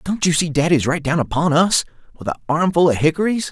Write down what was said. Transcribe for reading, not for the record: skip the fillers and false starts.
Don't you see Daddy's right down upon us with an armful of hickories?